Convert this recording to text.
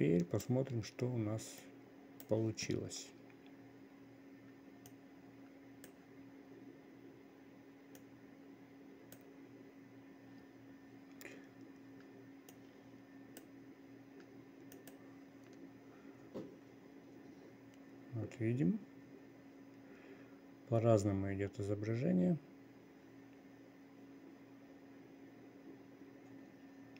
Теперь посмотрим, что у нас получилось. Вот видим, по-разному идет изображение.